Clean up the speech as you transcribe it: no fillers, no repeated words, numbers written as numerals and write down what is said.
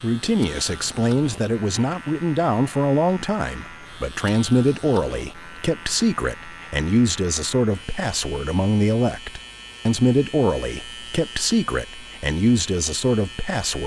Rutinius explains that it was not written down for a long time, but transmitted orally, kept secret, and used as a sort of password among the elect. Transmitted orally, kept secret, and used as a sort of password.